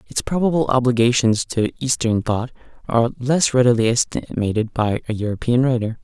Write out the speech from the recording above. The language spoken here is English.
Its probable obligations to Eastern thought are less readily estimated by a European writer.